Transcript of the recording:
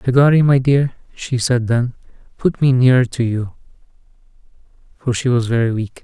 "Hagari, my dear," she said then, "put me nearer to you," for she was very weak.